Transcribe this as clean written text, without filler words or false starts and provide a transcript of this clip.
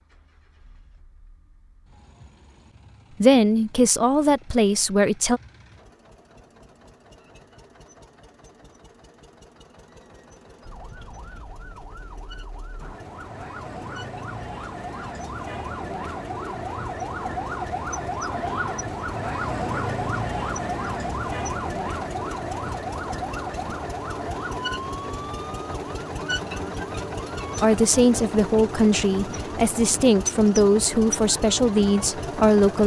Then kiss all that place where it tells. Are the saints of the whole country, as distinct from those who, for special deeds, are local.